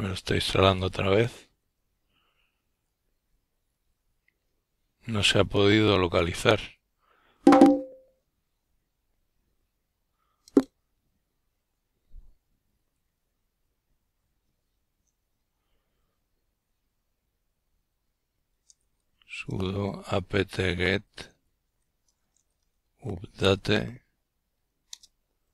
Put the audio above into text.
Lo estoy instalando otra vez. No se ha podido localizar. Sudo apt-get update